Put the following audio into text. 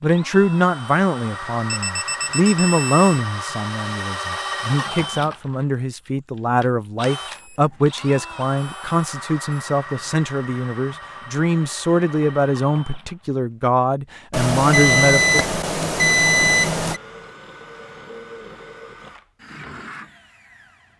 but intrude not violently upon man. Leave him alone in his somnambulism, and he kicks out from under his feet the ladder of life up which he has climbed, constitutes himself the center of the universe, dreams sordidly about his own particular god, and wanders metaphorically.